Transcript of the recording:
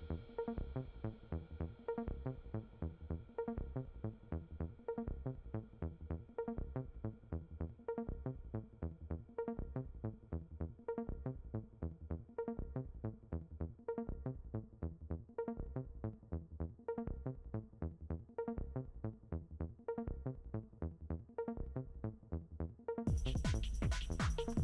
(no speech)